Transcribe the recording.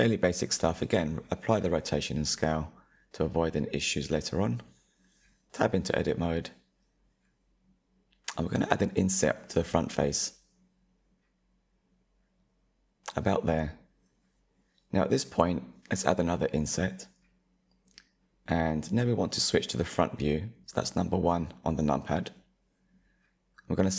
fairly basic stuff. Again, apply the rotation and scale to avoid any issues later on. Tab into edit mode. And we're going to add an inset to the front face. About there. Now at this point, let's add another inset. And now we want to switch to the front view. So that's number 1 on the numpad. We're going to